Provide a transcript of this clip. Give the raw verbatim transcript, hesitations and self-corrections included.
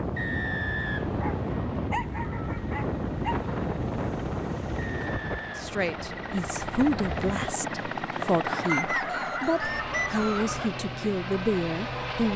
Straight. It's for the blast, thought he. But how was he to kill the bear who